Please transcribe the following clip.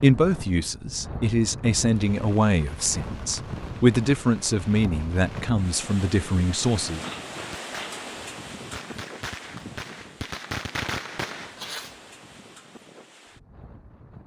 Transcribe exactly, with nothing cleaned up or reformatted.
In both uses, it is a sending away of sins, with the difference of meaning that comes from the differing sources.